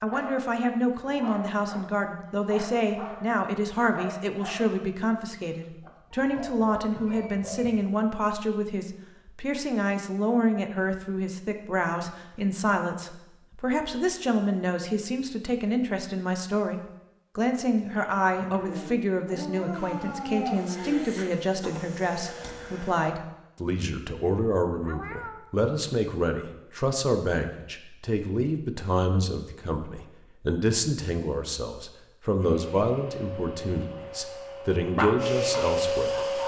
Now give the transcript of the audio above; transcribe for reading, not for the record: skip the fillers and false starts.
I wonder if I have no claim on the house and garden, though they say, now it is Harvey's, it will surely be confiscated. Turning to Lawton, who had been sitting in one posture with his piercing eyes lowering at her through his thick brows, in silence, perhaps this gentleman knows. He seems to take an interest in my story. Glancing her eye over the figure of this new acquaintance, Katie, instinctively adjusting her dress, replied, Leisure to order our removal. Let us make ready, truss our baggage, take leave betimes of the company, and disentangle ourselves from those violent importunities that engage us elsewhere.